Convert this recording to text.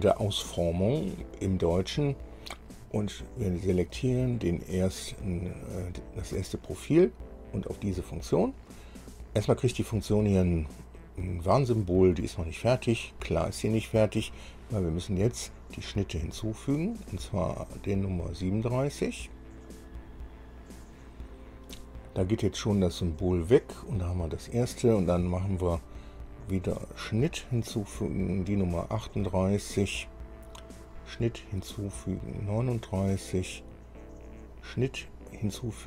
der Ausformung im Deutschen und wir selektieren das erste Profil und auf diese Funktion. Erstmal kriegt die Funktion hier ein Warnsymbol, die ist noch nicht fertig. Klar ist sie nicht fertig, weil wir müssen jetzt die Schnitte hinzufügen, und zwar den Nummer 37. Da geht jetzt schon das Symbol weg und da haben wir das erste und dann machen wir wieder Schnitt hinzufügen, die Nummer 38, Schnitt hinzufügen 39, Schnitt hinzufügen